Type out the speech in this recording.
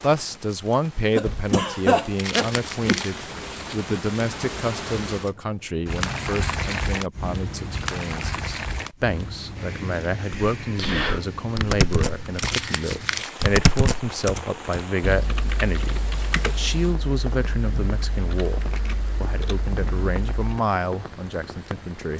Thus does one pay the penalty of being unacquainted with the domestic customs of a country when first entering upon its experiences. Banks, like a man, had worked in his youth as a common labourer in a cotton mill, and had forced himself up by vigour and energy. But Shields was a veteran of the Mexican War, for had opened at a range of a mile on Jackson's infantry.